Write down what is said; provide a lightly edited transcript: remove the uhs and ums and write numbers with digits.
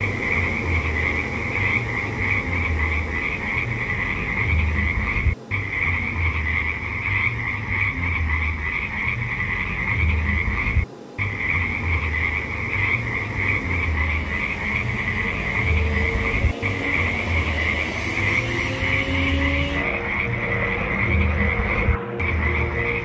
(no speech)